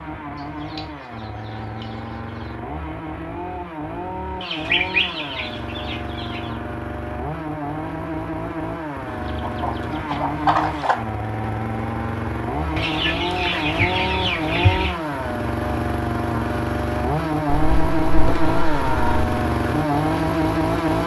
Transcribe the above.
(no speech)